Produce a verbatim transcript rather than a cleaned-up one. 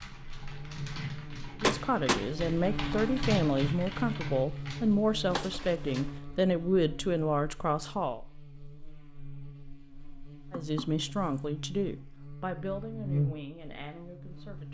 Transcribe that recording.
these cottages and make thirty families more comfortable and more self-respecting than it would to enlarge Cross Hall. Advises me strongly to do by building a new wing and adding a conservatory.